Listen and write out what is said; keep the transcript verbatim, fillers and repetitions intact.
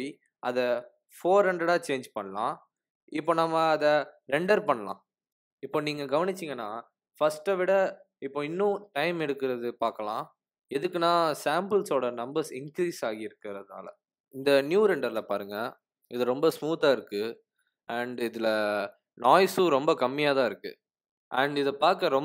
அதை four ஹண்ட்ரடாக change பண்ணலாம். இப்போ நம்ம அதை ரெண்டர் பண்ணலாம். இப்போ நீங்கள் கவனிச்சிங்கன்னா ஃபஸ்ட்டை விட இப்போ இன்னும் டைம் எடுக்கிறது பார்க்கலாம். எதுக்குன்னா சாம்பிள்ஸோட நம்பர்ஸ் இன்க்ரீஸ் ஆகி இருக்கிறதுனால. இந்த நியூ ரெண்டரில் பாருங்கள், இது ரொம்ப ஸ்மூத்தாக இருக்குது அண்ட் இதில் நாய்ஸும் ரொம்ப கம்மியாக தான் இருக்குது அண்ட் இதை பார்க்க ரொம்ப